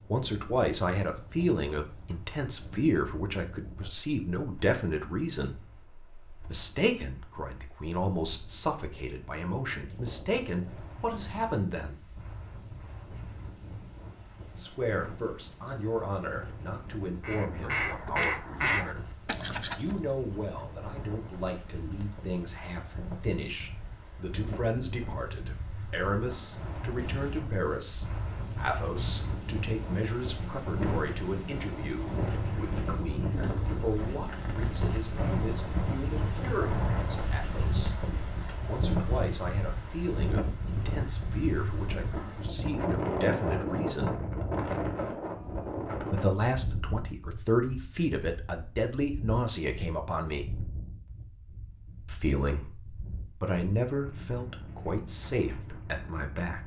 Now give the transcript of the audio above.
Once or twice I had a feeling of intense fear for which I could perceive no definite reason." "Mistaken!" cried the queen, almost suffocated by emotion. "Mistaken! What has happened, then?" "Swear first, on your honor, not to inform him of our return. You know well that I don't like to leave things half finished." The two friends departed. Aramis to return to Paris, Athos to take measures preparatory to an interview with the queen. "For what reason is all this human fury?" asked Athos. Once or twice I had a feeling of intense fear for which I could perceive no definite reason. With the last 20 or 30 feet of it, a deadly nausea came upon me. But I never felt quite safe at my back.